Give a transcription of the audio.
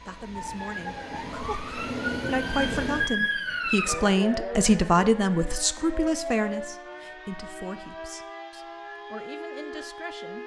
Got them this morning. And I'd quite forgotten, he explained as he divided them with scrupulous fairness into 4 heaps. Or even indiscretion.